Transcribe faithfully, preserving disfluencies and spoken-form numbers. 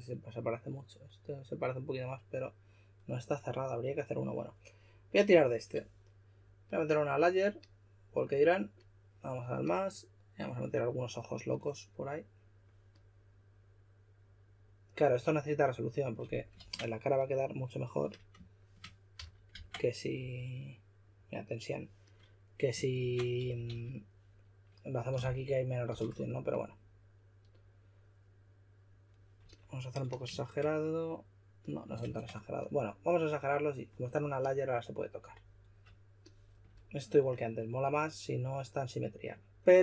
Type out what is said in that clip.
Se, se parece mucho. Este se parece un poquito más, pero no está cerrado. Habría que hacer uno bueno. Voy a tirar de este. Voy a meter una layer. Porque dirán. Vamos a dar más. Y vamos a meter algunos ojos locos por ahí. Claro, esto necesita resolución porque en la cara va a quedar mucho mejor que si... Mira, tensión. Que si lo hacemos aquí, que hay menos resolución, ¿no? Pero bueno. Vamos a hacer un poco exagerado. No, no son tan exagerados. Bueno, vamos a exagerarlos y como está en una layer ahora se puede tocar. Esto igual que antes. Mola más si no está en simetría.